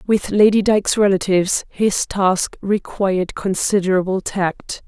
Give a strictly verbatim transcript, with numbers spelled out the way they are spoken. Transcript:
With Lady Dyke's relatives, his task required considerable tact.